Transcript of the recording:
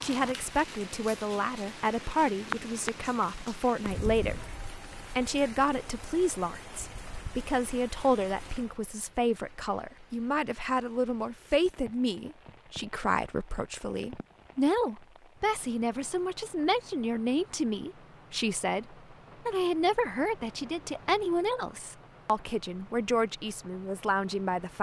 She had expected to wear the latter at a party which was to come off a fortnight later, and she had got it to please Lawrence, because he had told her that pink was his favorite color. "You might have had a little more faith in me," she cried reproachfully. "No, Bessie never so much as mentioned your name to me," she said, "and I had never heard that she did to anyone else." Kitchen, where George Eastman was lounging by the fire.